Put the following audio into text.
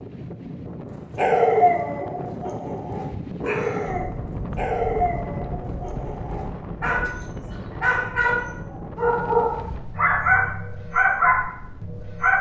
(no speech)